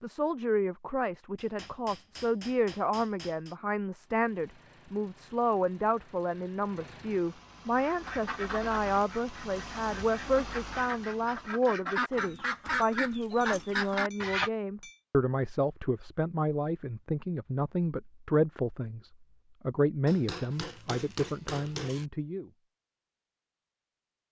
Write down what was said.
The soldiery of Christ, which it had cost so dear to arm again behind the standard, moved slow and doubtful and in numbers few. My ancestors and I our birthplace had, where first was found the last ward of the city, by him who runneth in your annual game. To myself to have spent my life in thinking of nothing but dreadful things, a great many of them I've at different times named to you.